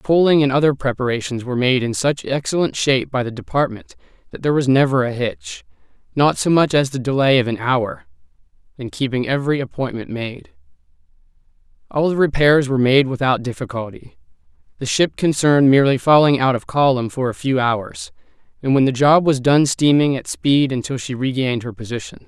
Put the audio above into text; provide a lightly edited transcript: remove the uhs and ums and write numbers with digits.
Polling and other preparations were made in such excellent shape by the department that there was never a hitch, not so much as the delay of an hour, in keeping every appointment made. All the repairs were made without difficulty. The ship concerned merely falling out of column for a few hours, and when the job was done steaming at speed until she regained her position.